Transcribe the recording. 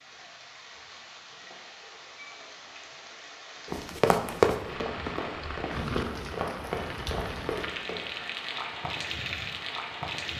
(no speech)